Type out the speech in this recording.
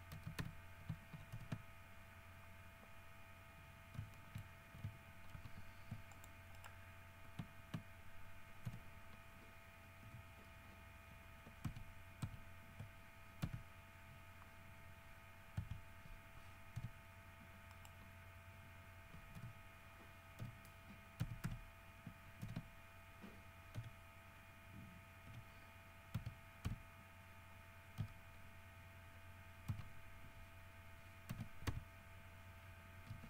(no speech)